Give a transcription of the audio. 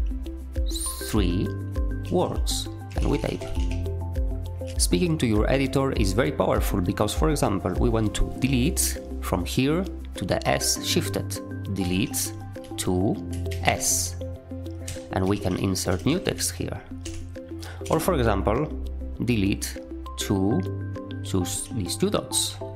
3 words, and we type. Speaking to your editor is very powerful because, for example, we want to delete from here to the S shifted, delete to S, and we can insert new text here. Or for example, delete to choose these 2 dots,